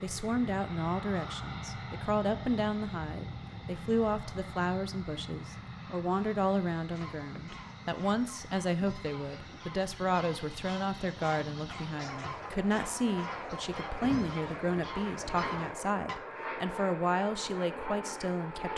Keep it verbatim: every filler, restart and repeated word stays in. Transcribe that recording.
They swarmed out in all directions. They crawled up and down the hive. They flew off to the flowers and bushes, or wandered all around on the ground. At once, as I hoped they would, the desperadoes were thrown off their guard and looked behind them. Could not see, but she could plainly hear the grown-up bees talking outside, and for a while she lay quite still and kept